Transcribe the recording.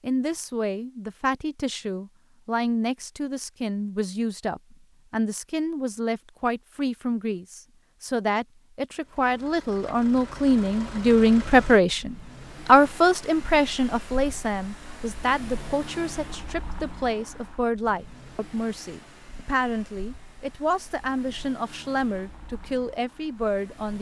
In this way, the fatty tissue lying next to the skin was used up, and the skin was left quite free from grease, so that it required little or no cleaning during preparation. Our first impression of Laysan was that the poachers had stripped the place of bird life without mercy. Apparently, it was the ambition of Schlemmer to kill every bird on the